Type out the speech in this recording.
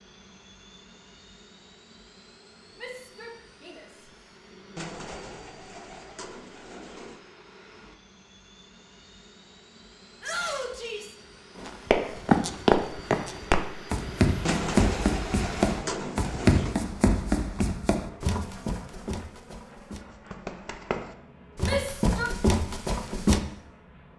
Mr. Penis. Oh, jeez.